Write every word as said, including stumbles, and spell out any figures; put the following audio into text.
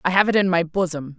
I have it in my bosom.